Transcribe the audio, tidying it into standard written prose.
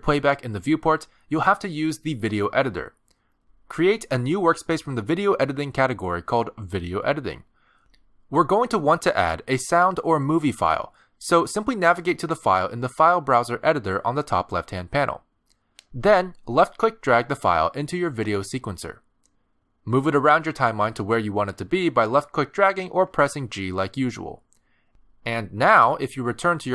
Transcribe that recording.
playback in the viewport, you'll have to use the video editor. Create a new workspace from the video editing category called Video Editing. We're going to want to add a sound or movie file, so simply navigate to the file in the File Browser Editor on the top left-hand panel. Then, left-click drag the file into your video sequencer. Move it around your timeline to where you want it to be by left-click dragging or pressing G like usual. And now, if you return to your